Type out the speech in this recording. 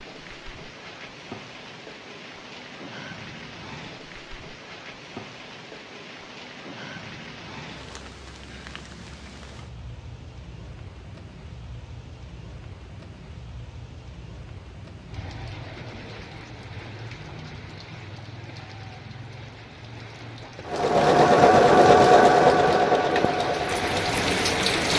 (no speech)